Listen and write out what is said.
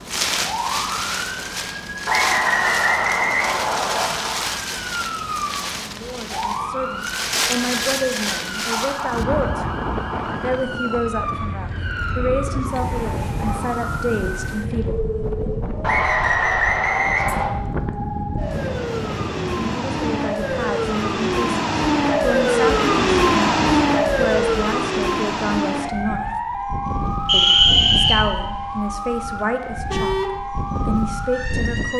Lord and servant, and my brother's men, or what thou wilt. Therewith he rose up from wrath. He raised himself a little, and sat up dazed and feeble. Scowling, and his face white as chalk. Then he spake to her coldly.